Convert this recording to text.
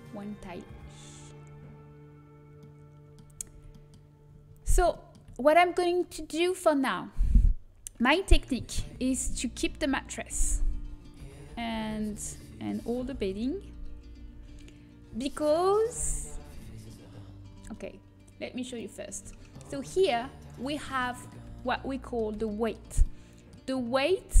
one tile. So what I'm going to do for now, my technique is to keep the mattress and all the bedding, because, okay, let me show you first. So here we have what we call the weight. The weight